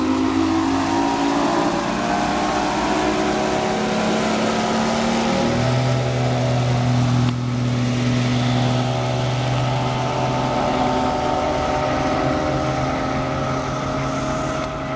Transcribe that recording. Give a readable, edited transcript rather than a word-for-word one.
(no speech)